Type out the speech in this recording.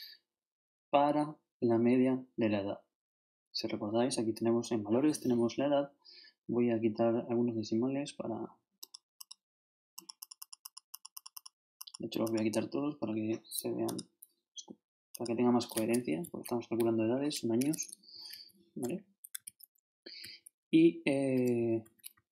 para la media de la edad. Si recordáis, aquí tenemos en valores, tenemos la edad. Voy a quitar algunos decimales de hecho los voy a quitar todos para que se vean, para que tenga más coherencia, porque estamos calculando edades en años, ¿vale? Y